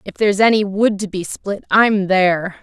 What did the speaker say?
If there's any wood to be split, I'm there.